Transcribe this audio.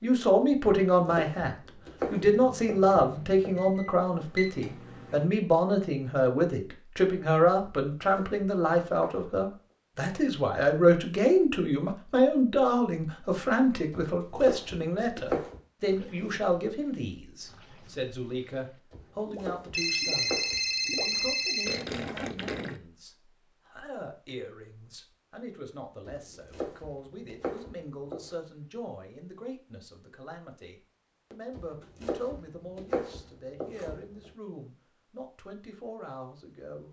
You saw me putting on my hat. You did not see Love taking on the crown of Pity, and me bonneting her with it, tripping her up, and trampling the life out of her. That is why I wrote again to you, my own darling, a frantic little questioning letter." "Then you shall give him these," said Zuleika, holding out the 2 studs. "We thought they made you have millions." Her earrings! And it was not the less so because with it was mingled a certain joy in the greatness of the calamity. "Remember, you told me them all yesterday, here in this room, not 24 hours ago."